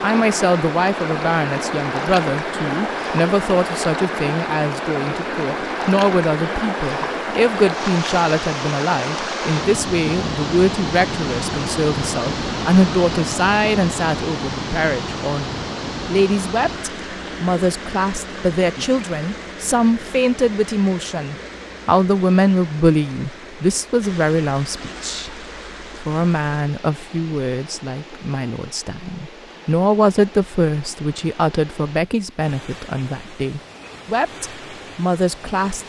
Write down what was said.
I myself, the wife of a baronet's younger brother, too, never thought of such a thing as going to court, nor with other people. If good Queen Charlotte had been alive, in this way the worthy rectoress consoled herself, and her daughter sighed and sat over the carriage on. Ladies wept, mothers clasped their children, some fainted with emotion. How the women will bully you. This was a very long speech. For a man of few words like my Lord Steyne. Nor was it the first which he uttered for Becky's benefit on that day. Wept, mothers clasped